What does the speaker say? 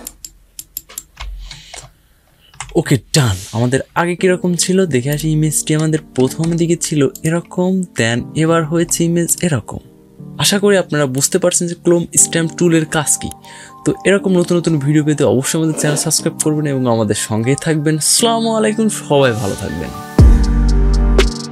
ওকে ডান। আমাদের আগে কীরকম ছিল দেখে আসি। ইমেজটি আমাদের প্রথম দিকে ছিল এরকম, দেন এবার হয়েছে ইমেজ এরকম। আশা করি আপনারা বুঝতে পারছেন যে ক্লোন স্ট্যাম্প টুলের কাজ কী। তো এরকম নতুন নতুন ভিডিও পেতে অবশ্যই আমাদের চ্যানেল সাবস্ক্রাইব করবেন এবং আমাদের সঙ্গেই থাকবেন। আসসালামু আলাইকুম, সবাই ভালো থাকবেন।